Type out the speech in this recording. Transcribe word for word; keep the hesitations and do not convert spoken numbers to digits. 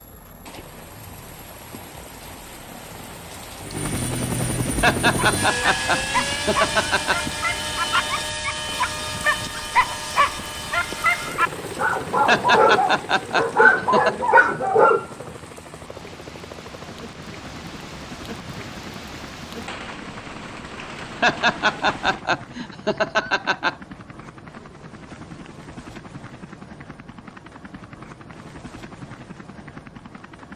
(no speech)